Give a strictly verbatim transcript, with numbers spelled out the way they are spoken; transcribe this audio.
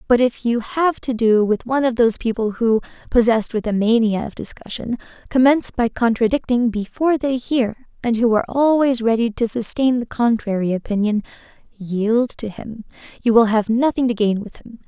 But if you have to do with one of those people who, possessed with a mania of discussion, commence by contradicting before they hear, and who are always ready to sustain the contrary opinion, yield to him. You will have nothing to gain with him,